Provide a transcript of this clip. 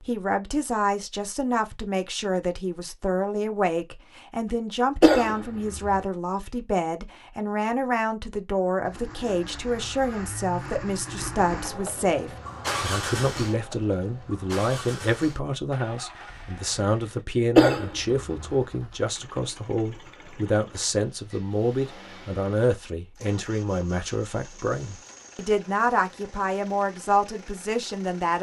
He rubbed his eyes just enough to make sure that he was thoroughly awake, and then jumped down from his rather lofty bed and ran around to the door of the cage to assure himself that Mr. Stubbs was safe. But I could not be left alone with life in every part of the house and the sound of the piano and cheerful talking just across the hall, without the sense of the morbid and unearthly entering my matter-of-fact brain. He did not occupy a more exalted position than that